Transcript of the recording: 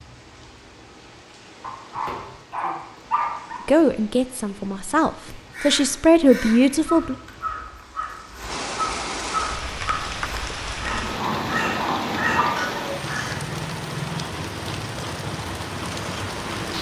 Go and get some for myself. So she spread her beautiful